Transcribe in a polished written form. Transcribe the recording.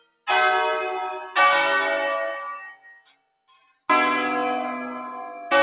(no speech)